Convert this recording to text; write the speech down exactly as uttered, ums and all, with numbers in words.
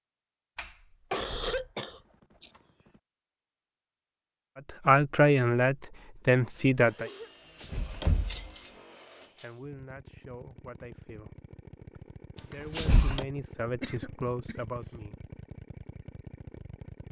But I'll try and let them see that I and will not show what I feel. There were too many savages close about me.